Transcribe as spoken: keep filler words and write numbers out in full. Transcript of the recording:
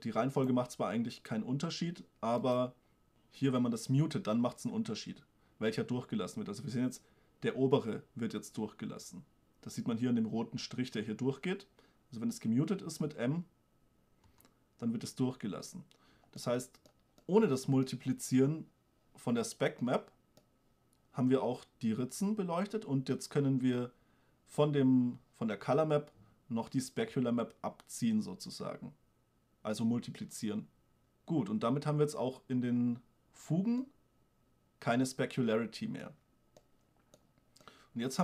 Die Reihenfolge macht zwar eigentlich keinen Unterschied, aber hier, wenn man das mutet, dann macht es einen Unterschied, welcher durchgelassen wird. Also wir sehen jetzt, der obere wird jetzt durchgelassen. Das sieht man hier in dem roten Strich, der hier durchgeht. Also wenn es gemutet ist mit M, dann wird es durchgelassen. Das heißt, ohne das Multiplizieren von der Spec Map haben wir auch die Ritzen beleuchtet und jetzt können wir von, dem, von der Color Map noch die Specular Map abziehen sozusagen. Also multiplizieren. Gut, und damit haben wir jetzt auch in den Fugen keine Specularity mehr. Und jetzt haben